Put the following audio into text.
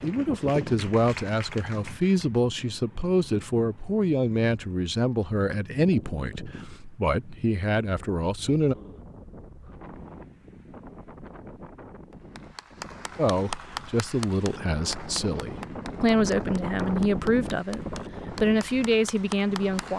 He would have liked as well to ask her how feasible she supposed it for a poor young man to resemble her at any point. But he had, after all, soon enough just a little as silly. The plan was open to him, and he approved of it. But in a few days he began to be unquiet.